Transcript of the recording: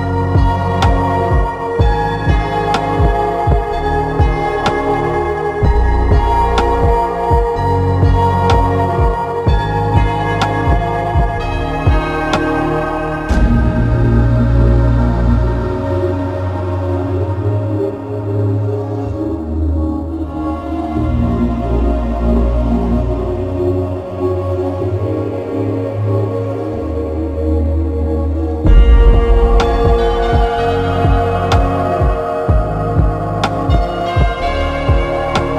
(no speech)